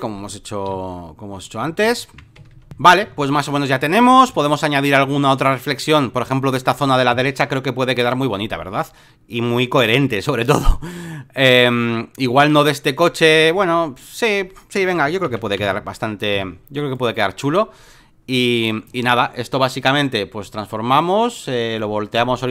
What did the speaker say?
como hemos hecho antes. Vale, pues más o menos ya tenemos. Podemos añadir alguna otra reflexión. Por ejemplo, de esta zona de la derecha creo que puede quedar muy bonita, ¿verdad? Y muy coherente, sobre todo. Igual no de este coche. Bueno, sí, venga, yo creo que puede quedar bastante... Yo creo que puede quedar chulo. Y nada, esto básicamente pues transformamos, lo volteamos